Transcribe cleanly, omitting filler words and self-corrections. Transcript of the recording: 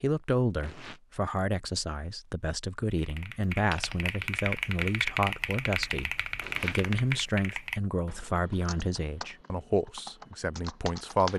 He looked older, for hard exercise, the best of good eating, and baths whenever he felt in the least hot or dusty, had given him strength and growth far beyond his age. On a horse, examining points farther